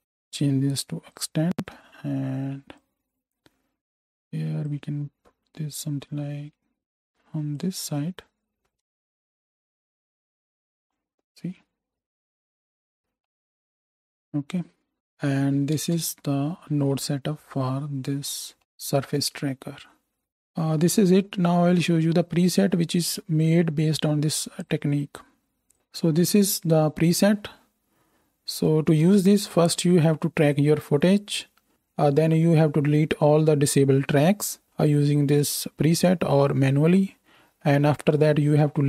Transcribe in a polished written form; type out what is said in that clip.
change this to extent, and here we can put this something like on this side. See, okay, and this is the node setup for this surface tracker. This is it. Now I'll show you the preset which is made based on this technique. So this is the preset. So to use this, first you have to track your footage, then you have to delete all the disabled tracks using this preset or manually, and after that you have to